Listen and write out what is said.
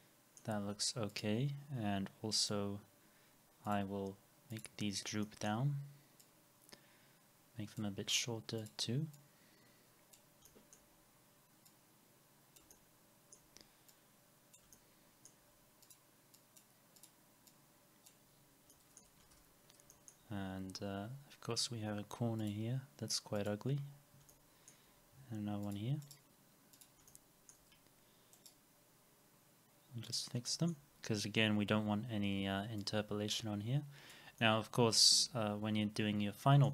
That looks okay, and also I will make these droop down, make them a bit shorter too. And of course we have a corner here that's quite ugly, and another one here. I'll just fix them, because again we don't want any interpolation on here. Now of course when you're doing your final